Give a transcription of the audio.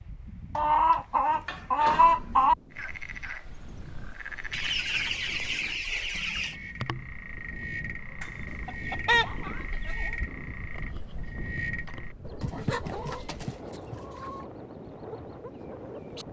(no speech)